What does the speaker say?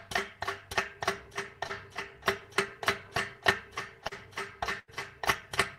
(no speech)